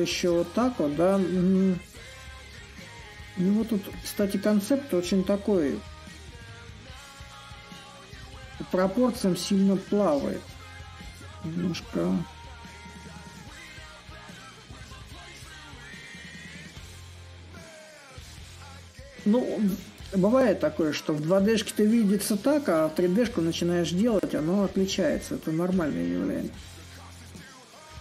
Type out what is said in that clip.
Еще вот так вот, да. У него тут, кстати, концепт очень такой. По пропорциям сильно плавает. Немножко. Ну, бывает такое, что в 2D-шке-то видится так, а в 3D-шку начинаешь делать, оно отличается. Это нормальное явление.